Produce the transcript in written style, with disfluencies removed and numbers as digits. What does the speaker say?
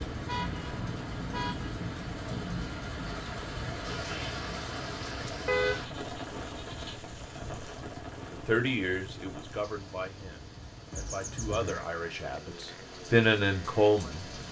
For 30 years it was governed by him and by two other Irish abbots, Finan and Coleman,